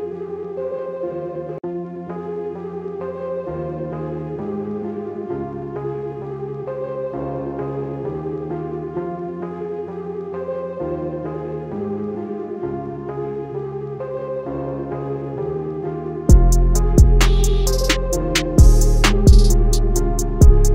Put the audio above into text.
(no speech)